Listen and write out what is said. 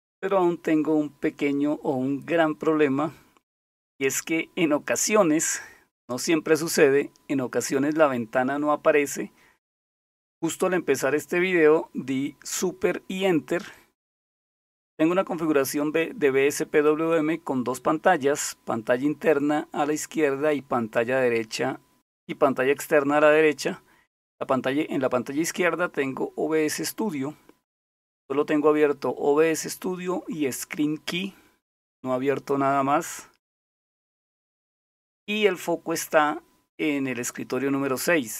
pero aún tengo un pequeño o un gran problema, y es que en ocasiones, no siempre sucede, en ocasiones la ventana no aparece. Justo al empezar este video di Super y Enter. Tengo una configuración de BSPWM con dos pantallas, pantalla interna a la izquierda y pantalla derecha y pantalla externa a la derecha. En la pantalla izquierda tengo OBS Studio. Solo tengo abierto OBS Studio y Screen Key, no he abierto nada más. Y el foco está en el escritorio número 6.